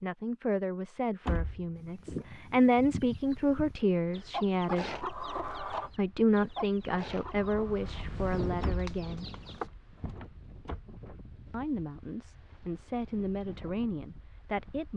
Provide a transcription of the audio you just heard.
Nothing further was said for a few minutes, and then, speaking through her tears, she added, "I do not think I shall ever wish for a letter again." Behind the mountains, and set in the Mediterranean, that it